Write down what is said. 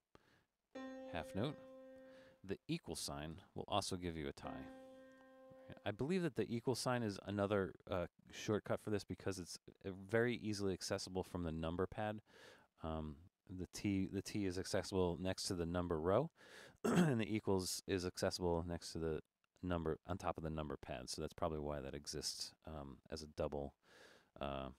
Half note. The equal sign will also give you a tie. I believe that the equal sign is another shortcut for this because it's very easily accessible from the number pad. The T is accessible next to the number row, and the equals is accessible next to the number on top of the number pad. So that's probably why that exists as a double